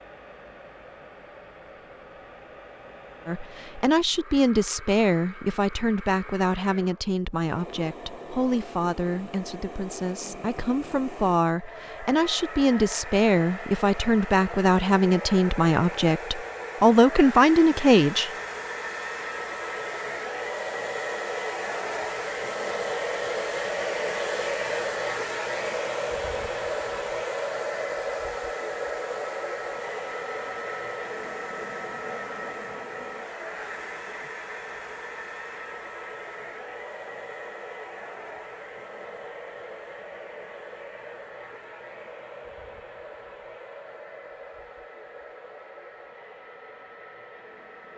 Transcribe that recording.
And I should be in despair if I turned back without having attained my object. Holy Father, answered the princess, I come from far, and I should be in despair if I turned back without having attained my object, although confined in a cage.